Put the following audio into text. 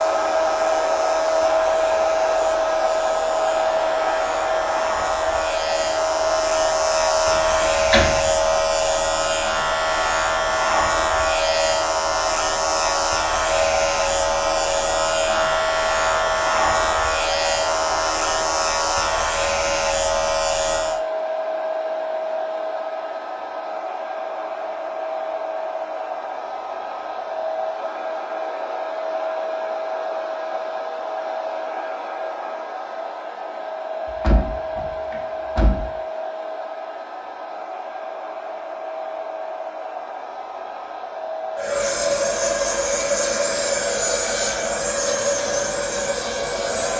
(no speech)